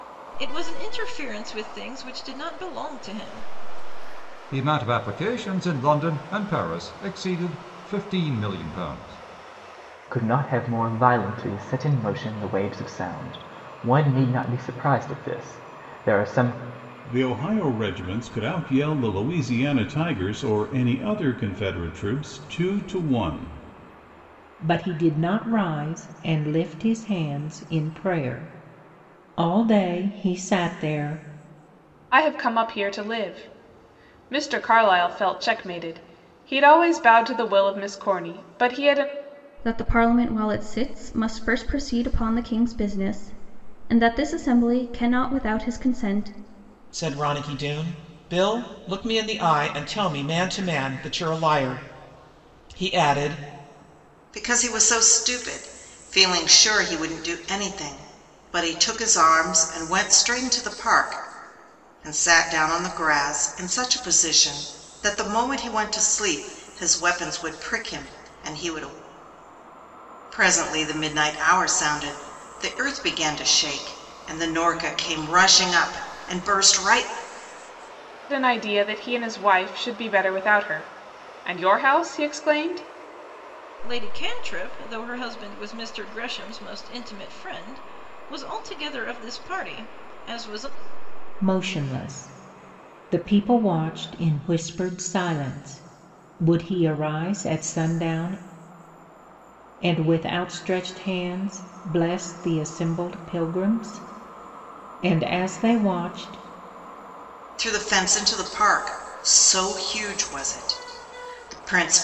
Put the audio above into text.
It was an interference with things which did not belong to him. The amount of applications in London and Paris exceeded £15 million. Could not have more violently set in motion the waves of sound. One need not be surprised at this. There are some... The Ohio regiments could out-yell the Louisiana Tigers or any other Confederate troops 2-1. But he did not rise and lift his hands in prayer. All day he sat there. I have come up here to live. Mr. Carlyle felt checkmated. He had always bowed to the will of Miss Corny, but he had... That the Parliament while it sits must first proceed upon the King's business, and that this assembly cannot without his consent, said Ronicky Doone. Bill, look me in the eye and tell me man to man that you're a liar. He added, because he was so stupid, feeling sure he wouldn't do anything, but he took his arms and went straight into the park and sat down on the grass in such a position that the moment he went to sleep his weapons would prick him and he would... Presently the midnight hour sounded, the earth began to shake, and the Norca came rushing up and burst right... An idea that he and his wife should be better without her. And your house? He exclaimed. Lady Cantrip, though her husband was Mr. Gresham's most intimate friend, was altogether of this party, as was... Motionless. The people watched in whispered silence. Would he arise at sundown and with outstretched hands bless the assembled pilgrims? And as they watched, through the fence into the park, so huge was it, the prince